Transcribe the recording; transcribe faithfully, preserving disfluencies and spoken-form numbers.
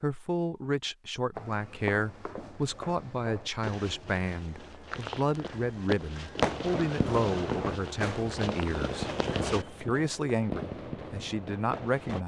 Her full, rich, short black hair was caught by a childish band of blood-red ribbon, holding it low over her temples and ears, and so furiously angry that she did not recognize